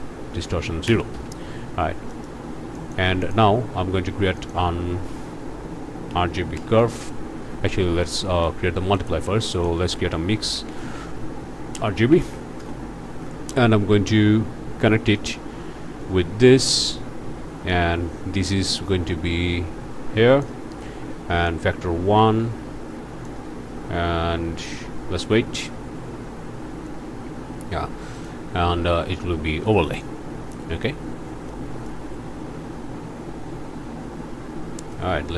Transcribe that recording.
distortion 0. Alright, and now I'm going to create an RGB curve. Actually, let's create the multiply first. So let's create a mix RGB, and I'm going to connect it with this, and this is going to be here, and factor 1, and let's wait. Yeah, and it will be overlay. Okay. All right.